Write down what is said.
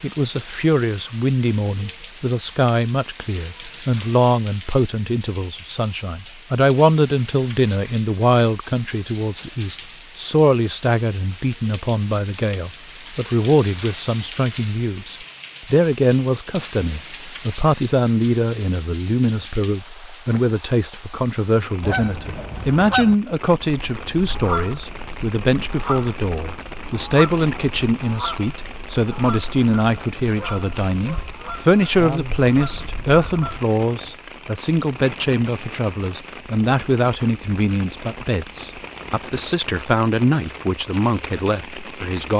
It was a furious, windy morning, with a sky much clearer, and long and potent intervals of sunshine, and I wandered until dinner in the wild country towards the east, sorely staggered and beaten upon by the gale, but rewarded with some striking views. There again was Castani, a partisan leader in a voluminous peruke, and with a taste for controversial divinity. Imagine a cottage of 2 stories, with a bench before the door, the stable and kitchen in a suite, so that Modestine and I could hear each other dining, furniture of the plainest, earthen floors, a single bedchamber for travellers, and that without any convenience but beds. Up the sister found a knife which the monk had left for his god.